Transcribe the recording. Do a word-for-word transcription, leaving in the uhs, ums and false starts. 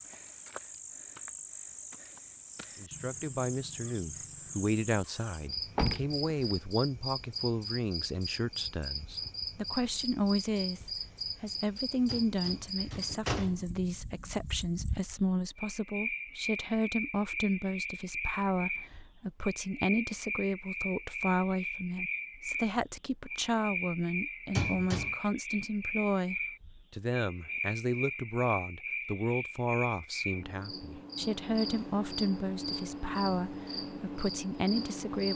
Instructed by Mister New, who waited outside, he came away with one pocket full of rings and shirt studs. The question always is, has everything been done to make the sufferings of these exceptions as small as possible? She had heard him often boast of his power of putting any disagreeable thought far away from him, so they had to keep a charwoman in almost constant employ. To them, as they looked abroad, the world far off seemed happy. She had heard him often boast of his power of putting any disagreeable